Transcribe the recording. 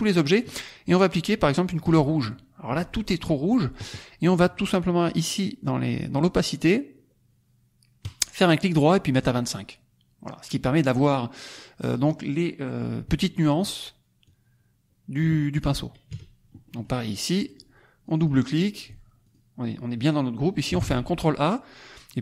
tous les objets, et on va appliquer par exemple une couleur rouge. Alors là, tout est trop rouge, et on va tout simplement ici, dans l'opacité, faire un clic droit et puis mettre à 25. Voilà, ce qui permet d'avoir donc les petites nuances du pinceau. Donc pareil ici, on double-clique, on est bien dans notre groupe, ici on fait un CTRL A,